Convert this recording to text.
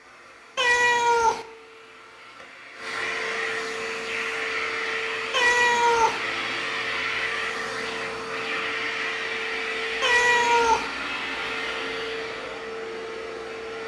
(no speech)